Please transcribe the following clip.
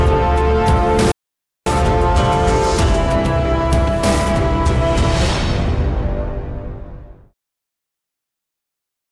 (no speech)